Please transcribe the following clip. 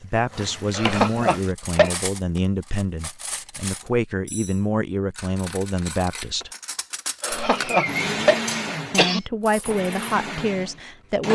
The Baptist was even more irreclaimable than the Independent, and the Quaker even more irreclaimable than the Baptist. And to wipe away the hot tears that